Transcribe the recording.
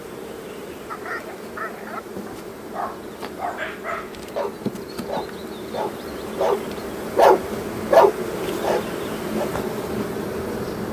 (no speech)